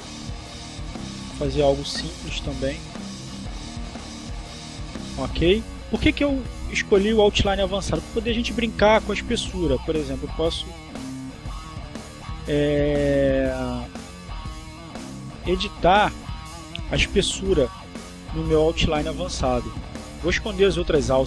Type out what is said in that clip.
fazer algo simples também. Ok? Por que eu escolhi o Outline avançado? Para poder a gente brincar com a espessura. Por exemplo, eu posso editar a espessura no meu Outline avançado. Vou esconder as outras